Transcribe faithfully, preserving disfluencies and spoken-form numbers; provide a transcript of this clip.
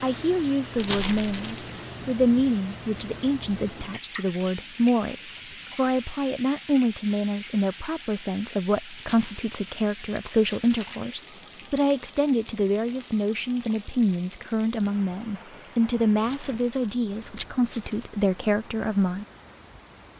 I here use the word mores, with the meaning which the ancients attached to the word mores, for I apply it not only to manners in their proper sense of what constitutes a character of social intercourse, but I extend it to the various notions and opinions current among men, and to the mass of those ideas which constitute their character of mind.